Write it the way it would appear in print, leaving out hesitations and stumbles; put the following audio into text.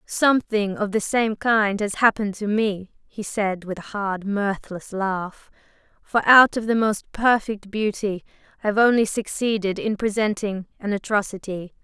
Something of the same kind has happened to me, he said with a hard, mirthless laugh. For out of the most perfect beauty, I have only succeeded in presenting an atrocity.